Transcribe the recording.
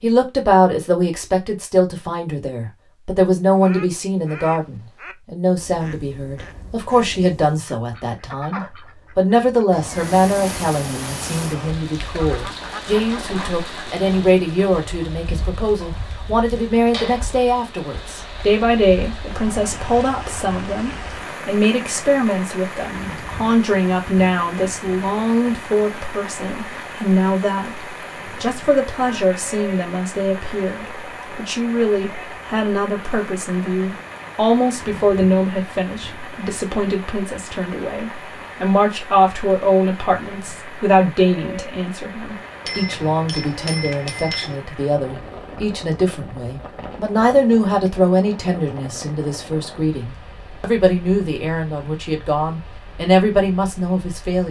He looked about as though he expected still to find her there, but there was no one to be seen in the garden, and no sound to be heard. Of course she had done so at that time, but nevertheless her manner of telling him had seemed to him to be cruel. James, who took at any rate a year or two to make his proposal, wanted to be married the next day afterwards. Day by day, the princess pulled up some of them, and made experiments with them, conjuring up now this longed-for person, and now that, just for the pleasure of seeing them as they appeared, but she really had another purpose in view. Almost before the gnome had finished, the disappointed princess turned away, and marched off to her own apartments, without deigning to answer him. Each longed to be tender and affectionate to the other, each in a different way, but neither knew how to throw any tenderness into this first greeting. Everybody knew the errand on which he had gone, and everybody must know of his failure.